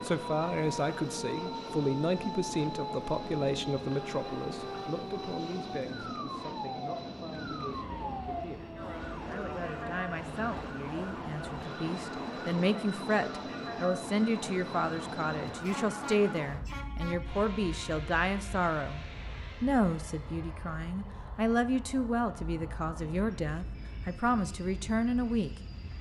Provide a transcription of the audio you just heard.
So far as I could see, fully 90% of the population of the metropolis looked upon these bags as something not planned with or prepared. I would rather die myself, Beauty, answered the beast, than make you fret. I will send you to your father's cottage. You shall stay there, and your poor beast shall die of sorrow. No, said Beauty, crying. I love you too well to be the cause of your death. I promise to return in a week.